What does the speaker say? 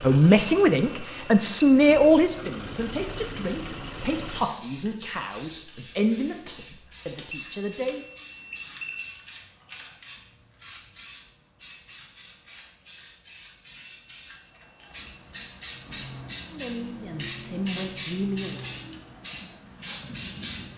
messing with ink and smear all his fingers and take to drink, paint pussies and cows, and end in the tomb of the teacher of the day. And Sim went dreaming away.